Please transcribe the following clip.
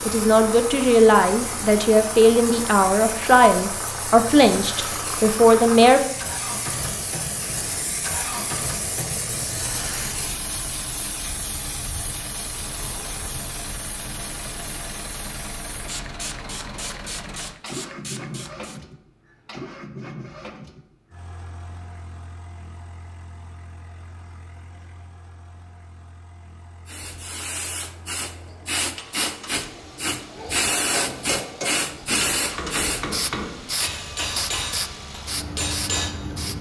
It is not good to realize that you have failed in the hour of trial or flinched before the mere